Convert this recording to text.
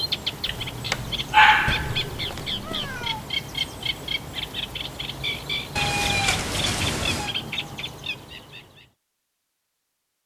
(no speech)